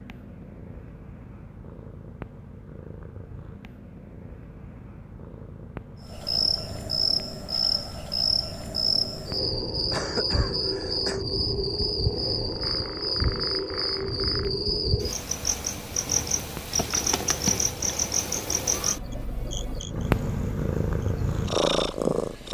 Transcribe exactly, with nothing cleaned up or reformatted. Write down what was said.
(no speech)